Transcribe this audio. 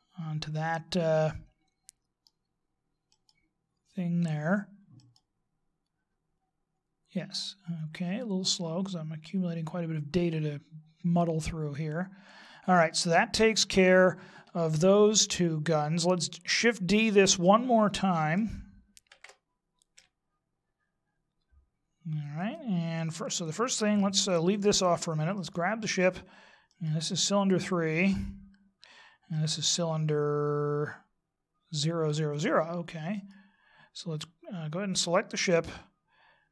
onto that thing there. Yes, okay, a little slow because I'm accumulating quite a bit of data to muddle through here. All right, so that takes care of those two guns. Let's Shift D this one more time. All right, and so the first thing, let's leave this off for a minute. Let's grab the ship, and this is cylinder 3, and this is cylinder 000. Okay, so let's go ahead and select the ship.